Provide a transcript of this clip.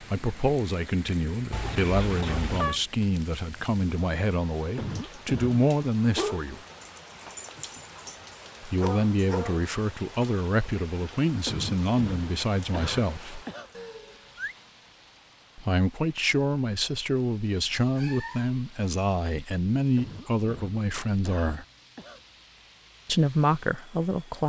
I propose, I continued, elaborating upon a scheme that had come into my head on the way, to do more than this for you. You will then be able to refer to other reputable acquaintances in London besides myself. I am quite sure my sister will be as charmed with them as I and many other of my friends are. Of Mocker, a little quiet.